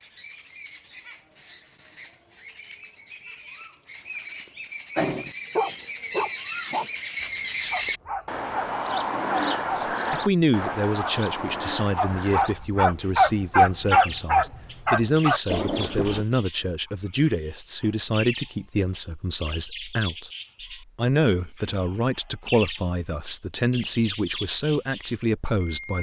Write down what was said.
If we knew that there was a church which decided in the year 51 to receive the uncircumcised, it is only so because there was another church of the Judaists who decided to keep the uncircumcised out. I know that our right to qualify thus the tendencies which were so actively opposed by